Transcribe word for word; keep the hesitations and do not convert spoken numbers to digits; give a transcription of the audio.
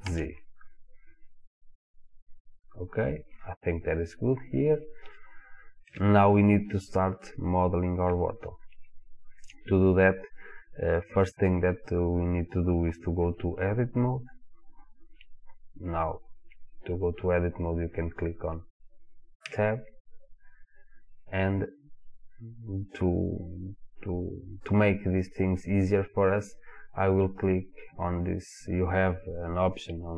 Z. Okay, I think that is good here. Now we need to start modeling our bottle. To do that, uh, first thing that uh, we need to do is to go to edit mode. Now to go to edit mode you can click on tab, and to to to make these things easier for us, I will click on this. You have an option on